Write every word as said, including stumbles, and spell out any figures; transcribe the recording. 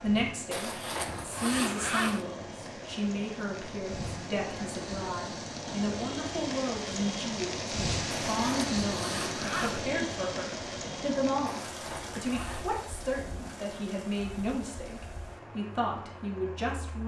The next day, soon as the sun rose, she made her appearance decked as a bride in a wonderful robe of jewels which Fawn of Milan had prepared for her to them all. But to be quite certain that he had made no mistake, he thought he would just